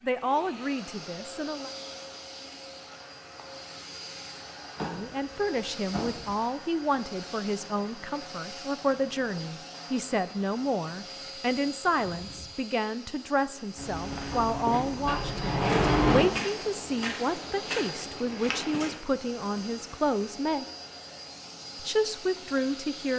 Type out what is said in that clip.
They all agreed to this and furnished him with all he wanted for his own comfort or for the journey. He said no more, and in silence began to dress himself while all watched him, waiting to see what the haste with which he was putting on his clothes meant. Just withdrew to hear